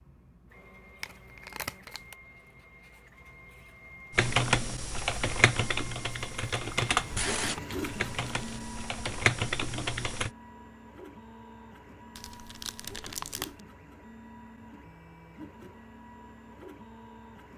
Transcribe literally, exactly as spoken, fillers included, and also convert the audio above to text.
(no speech)